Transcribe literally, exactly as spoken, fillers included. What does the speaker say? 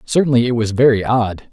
Certainly it was very odd.